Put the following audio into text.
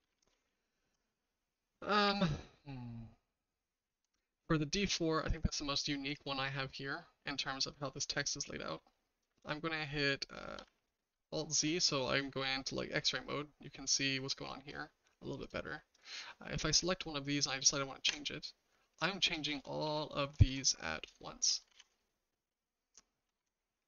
For the D4, I think that's the most unique one I have here in terms of how this text is laid out. I'm going to hit Alt-Z, so I'm going into like X-ray mode. You can see what's going on here a little bit better. If I select one of these and I decide I want to change it, I'm changing all of these at once.